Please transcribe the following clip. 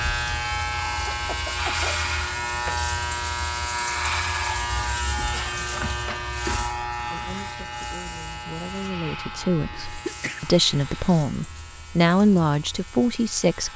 In any 50 aliens, whatever related to it. Edition of the poem, now enlarged to 46